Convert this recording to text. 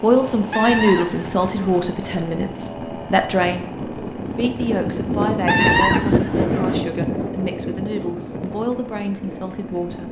Boil some fine noodles in salted water for 10 minutes. Let drain. Beat the yolks of 5 eggs with 1 cup of pulverised sugar and mix with the noodles. Boil the brains in salted water.